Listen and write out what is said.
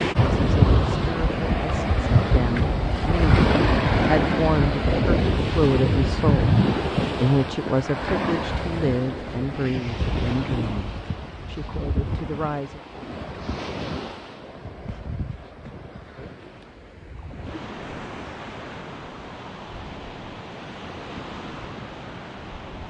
had formed the perfect fluid of his soul, in which it was a privilege to live and breathe and dream. She quoted to the rise of